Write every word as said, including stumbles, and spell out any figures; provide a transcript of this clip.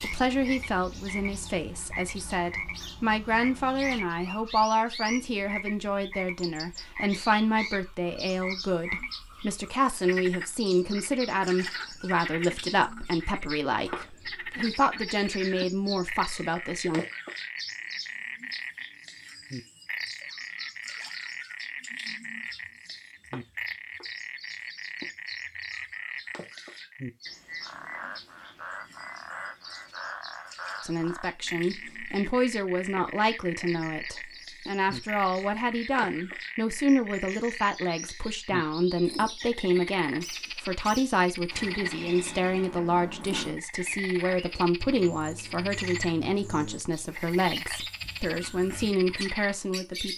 The pleasure he felt was in his face as he said, "My grandfather and I hope all our friends here have enjoyed their dinner and find my birthday ale good." Mister Casson, we have seen, considered Adam rather lifted up and peppery-like. He thought the gentry made more fuss about this young... an inspection, and Poyser was not likely to know it. And after all, what had he done? No sooner were the little fat legs pushed down than up they came again, for Totty's eyes were too busy in staring at the large dishes to see where the plum pudding was for her to retain any consciousness of her legs. Hers, when seen in comparison with the people